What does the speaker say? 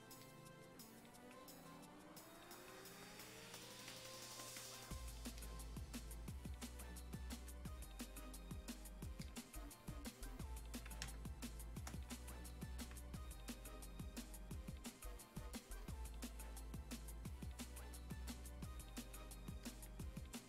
(no speech)